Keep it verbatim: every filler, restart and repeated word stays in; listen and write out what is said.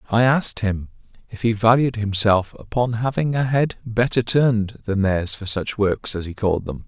I asked him if he valued himself upon having a head better turned than theirs for such works, as he called them.